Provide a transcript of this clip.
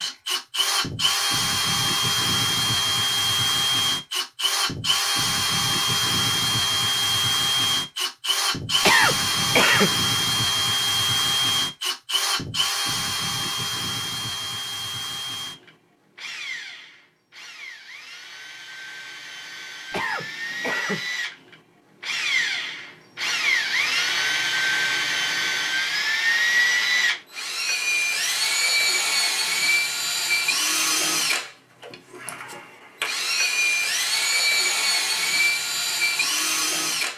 (no speech)